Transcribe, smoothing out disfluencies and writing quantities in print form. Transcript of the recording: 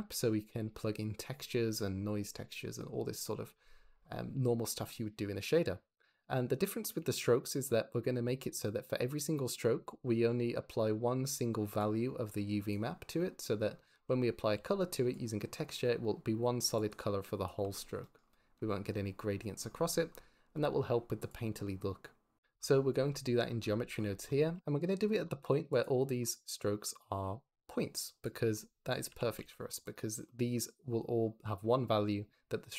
so we can plug in textures and noise textures and all this sort of normal stuff you would do in a shader. And the difference with the strokes is that we're going to make it so that for every single stroke, we only apply one single value of the UV map to it, so that when we apply a color to it using a texture, it will be one solid color for the whole stroke. We won't get any gradients across it, and that will help with the painterly look. So we're going to do that in geometry nodes here, and we're going to do it at the point where all these strokes are points, because that is perfect for us, because these will all have one value that the